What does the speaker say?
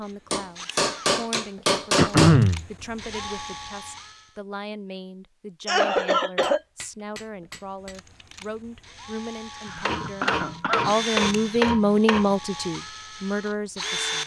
On the clouds, horned and Capricorn, the trumpeted with the tusk, the lion-maned, the giant antler, snouter and crawler, rodent, ruminant, and pachyderm, all their moving, moaning multitude, murderers of the sun.